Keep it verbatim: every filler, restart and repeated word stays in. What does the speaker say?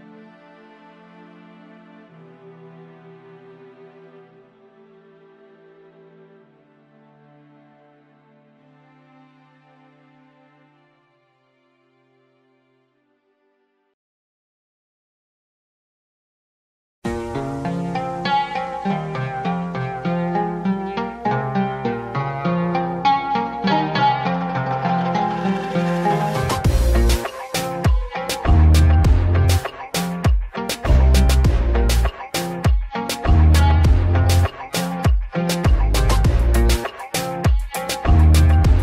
(no speech)